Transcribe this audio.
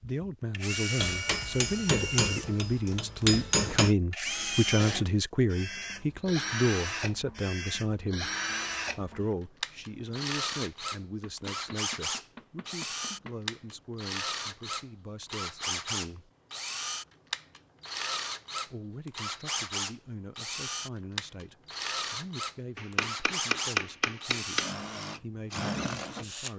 The old man was alone, so when he had entered in obedience to "Come in," which answered his query, he closed the door and sat down beside him. After all, she is only a snake, and with a snake's nature, which is to keep low and squirm and proceed by stealth and cunning. Already constructively the owner of so fine an estate, one which gave him an important status in the community, he made no inquiries